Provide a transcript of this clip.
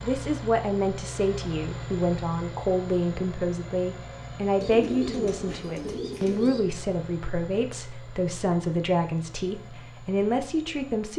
"This is what I meant to say to you," he went on, coldly and composedly, "and I beg you to listen to it. Unruly set of reprobates, those sons of the dragon's teeth, and unless you treat them